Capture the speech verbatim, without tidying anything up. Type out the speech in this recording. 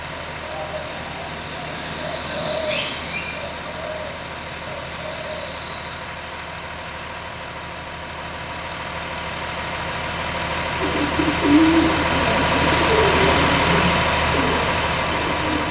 (no speech)